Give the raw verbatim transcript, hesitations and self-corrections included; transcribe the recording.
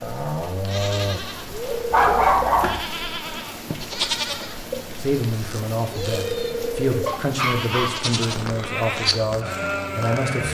Saving me from an awful death. Feel the crunching of the bass timbers in those awful jaws, and I must have